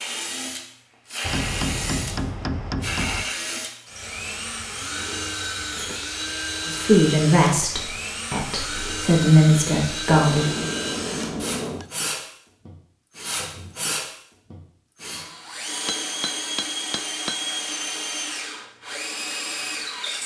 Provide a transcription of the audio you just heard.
Food and rest, said the minister, guarded.